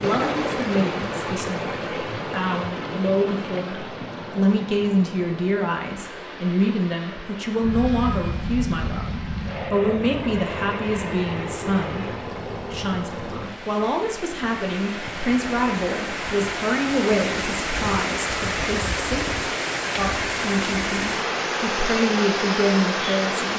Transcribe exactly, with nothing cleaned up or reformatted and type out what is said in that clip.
Welcome to the Maiden Space Network. Bow low before. Let me gaze into your dear eyes, and read in them that you will no longer refuse my love, but will make me the happiest being the sun shines upon. While all this was happening, Prince Radevold was hurrying away with his prize to a place of safety. Ah, ancient king, I pray you forgive my heresy.